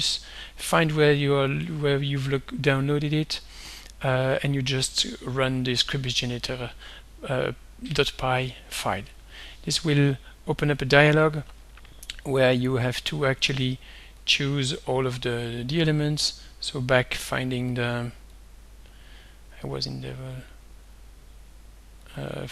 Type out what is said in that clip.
find where you've downloaded it, and you just run the scriptgenerator.py file. This will open up a dialog where you have to actually choose all of the elements. So back finding I was in the